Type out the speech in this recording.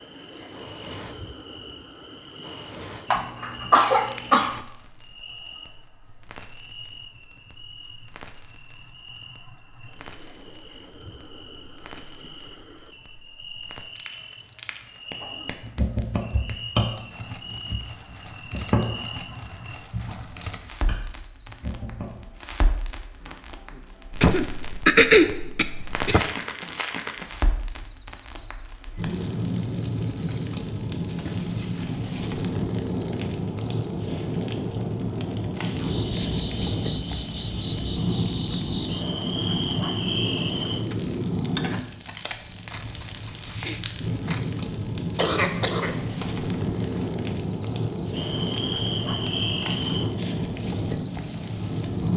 (no speech)